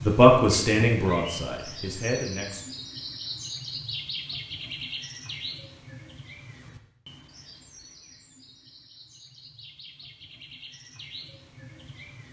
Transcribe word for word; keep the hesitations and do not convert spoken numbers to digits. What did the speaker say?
The buck was standing broadside, his head and neck.